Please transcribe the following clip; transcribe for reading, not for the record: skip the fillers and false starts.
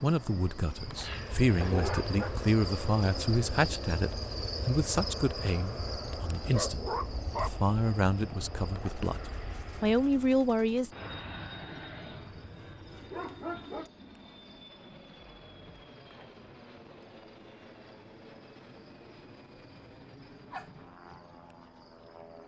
One of the woodcutters, fearing lest it leap clear of the fire, threw his hatchet at it, and with such good aim that on the instant the fire around it was covered with blood. My only real worry is...